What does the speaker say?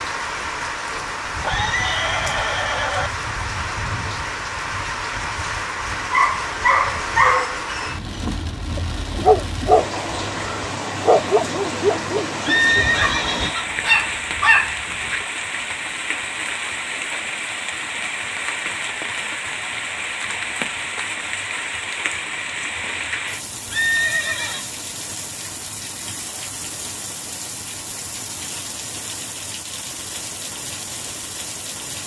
(no speech)